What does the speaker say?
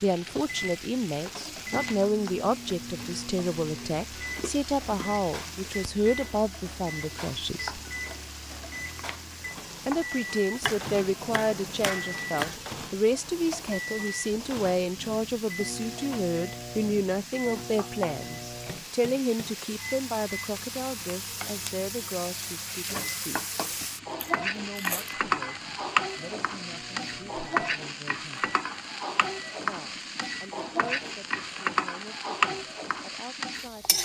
The unfortunate inmates, not knowing the object of this terrible attack, set up a howl which was heard above the thunder crashes. Under pretense that they required a change of felt, the rest of his cattle he sent away in charge of a Basotho herd who knew nothing of their plans, telling him to keep them by the crocodile drift as though the grass was keeping sweet. Even though much to work, let us do nothing too hard and breaking. And the clothes that was too hard at outer sight